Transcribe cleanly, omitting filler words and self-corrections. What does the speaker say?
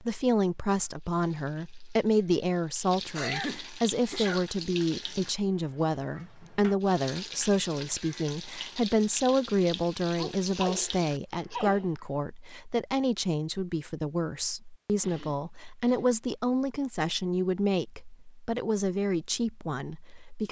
The feeling pressed upon her. It made the air sultry, as if there were to be a change of weather. And the weather, socially speaking, had been so agreeable during Isabel's stay at Gardencourt that any change would be for the worse. Reasonable, and it was the only concession you would make. But it was a very cheap one,